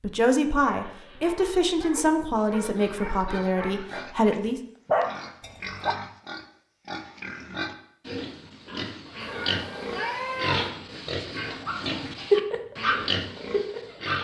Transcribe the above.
But Josie Pye, if deficient in some qualities that make for popularity, had at least